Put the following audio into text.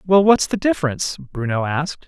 Well, what's the difference? Bruno asked.